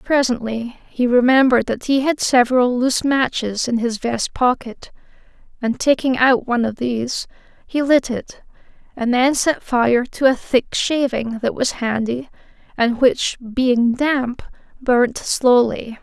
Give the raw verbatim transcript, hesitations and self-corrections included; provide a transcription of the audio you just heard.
Presently, he remembered that he had several loose matches in his vest pocket, and taking out one of these, he lit it, and then set fire to a thick shaving that was handy, and which, being damp, burnt slowly.